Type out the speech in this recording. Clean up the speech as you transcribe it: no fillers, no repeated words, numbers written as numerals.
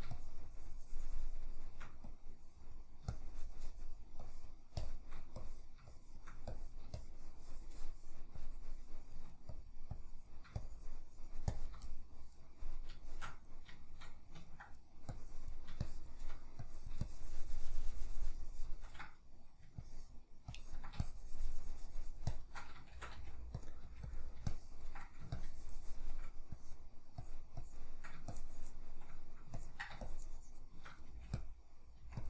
(no speech)